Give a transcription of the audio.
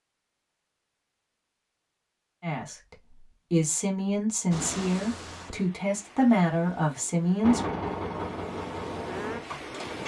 Asked, is Simeon sincere? To test the matter of Simeon's